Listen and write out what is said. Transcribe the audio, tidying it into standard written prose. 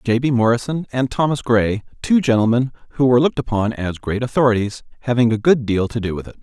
J.B. Morrison and Thomas Gray, two gentlemen who were looked upon as great authorities, having a good deal to do with it.